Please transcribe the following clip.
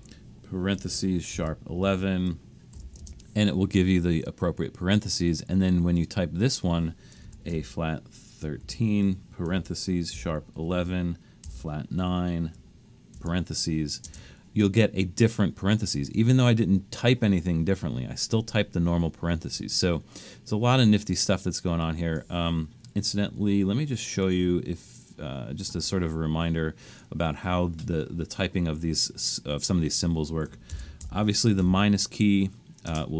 parentheses #11, and it will give you the appropriate parentheses. And then when you type this one, a flat 13, parentheses #11, flat 9, parentheses, you'll get a different parentheses. Even though I didn't type anything differently, I still typed the normal parentheses. So it's a lot of nifty stuff that's going on here. Incidentally, let me just show you, if just as sort of a reminder about how the typing of some of these symbols work. Obviously, the minus key will